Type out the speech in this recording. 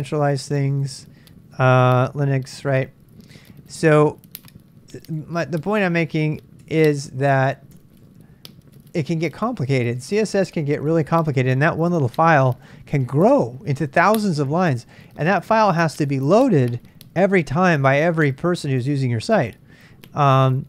centralized things, Linux, right? So the point I'm making is that it can get complicated. CSS can get really complicated, and that one little file can grow into thousands of lines, and that file has to be loaded every time by every person who's using your site. And